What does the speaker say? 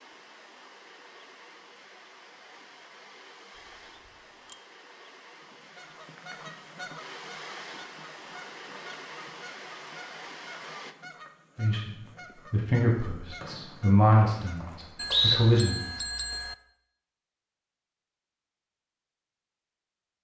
The finger posts, the milestones, the collisions.